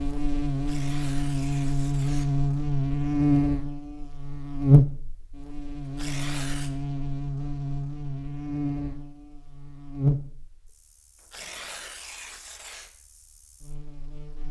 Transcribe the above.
(no speech)